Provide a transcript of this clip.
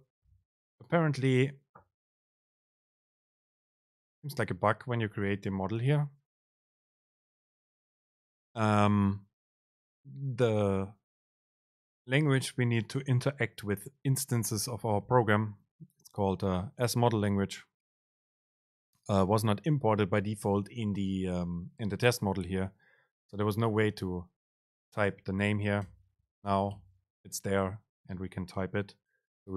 apparently seems like a bug when you create the model here. The language we need to interact with instances of our program, it's called smodel language, was not imported by default in the test model here. So there was no way to type the name here. Now it's there and we can type it.